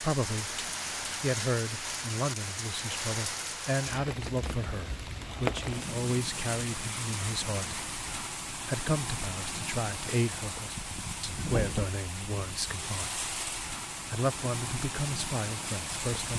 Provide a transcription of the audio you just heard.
Probably he had heard in London of Lucy's trouble, and out of his love for her, which he always carried hidden in his heart, had come to Paris to try to aid her husband, where Darnay was confined, had left London to become a spy of France, first on